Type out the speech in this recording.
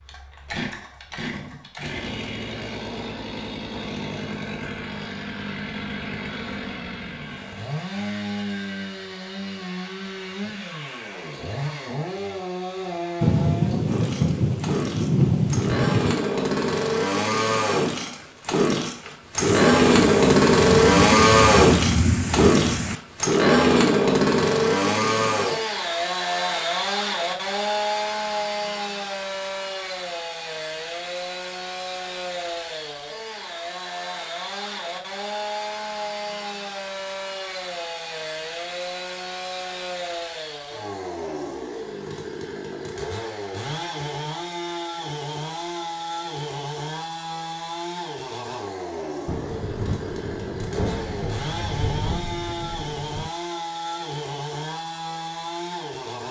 (no speech)